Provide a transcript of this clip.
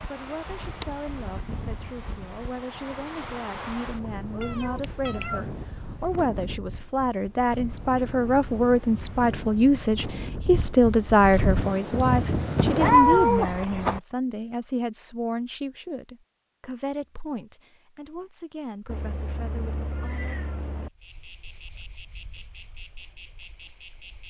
But whether she fell in love with Petruchio, or whether she was only glad to meet a man who was not afraid of her, or whether she was flattered that, in spite of her rough words and spiteful usage, he still desired her for his wife, she did indeed marry him on Sunday, as he had sworn she should. Coveted point, and once again Professor Featherwit was almost